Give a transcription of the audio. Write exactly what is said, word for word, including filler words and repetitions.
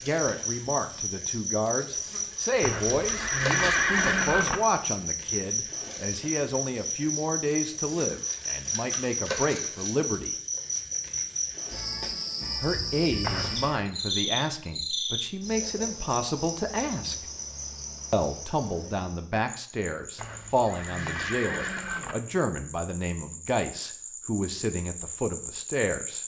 Garrett remarked to the two guards, "Say, boys, you must keep a close watch on the kid, as he has only a few more days to live and might make a break for liberty." Her aid is mine for the asking, but she makes it impossible to ask. Elle tumbled down the back stairs, falling on the jailer, a German by the name of Geiss, who was sitting at the foot of the stairs.